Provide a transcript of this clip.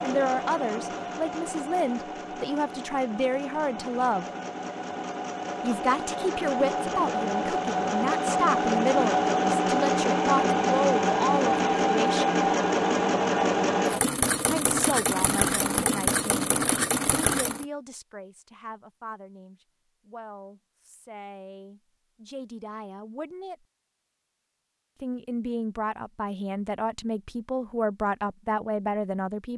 And there are others, like Mrs. Lynde, that you have to try very hard to love. You've got to keep your wits about you in cooking and not stop in the middle of things to let your thoughts flow with all of creation. I'm so glad my family nice name. It would be a real disgrace to have a father named, well, say, Jedediah, wouldn't it? Thing in being brought up by hand that ought to make people who are brought up that way better than other people.